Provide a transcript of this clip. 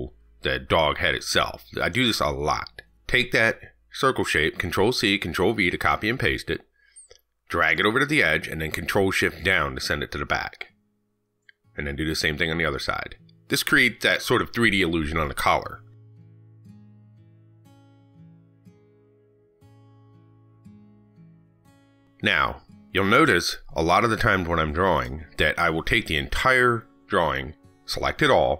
the dog head itself. I do this a lot. Take that circle shape, Control-C, Control-V to copy and paste it, drag it over to the edge, and then Control-Shift down to send it to the back. And then do the same thing on the other side. This creates that sort of 3D illusion on the collar. Now, you'll notice a lot of the times when I'm drawing that I will take the entire drawing, select it all,